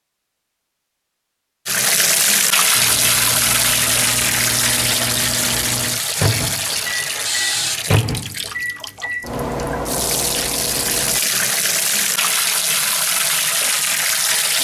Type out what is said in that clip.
(no speech)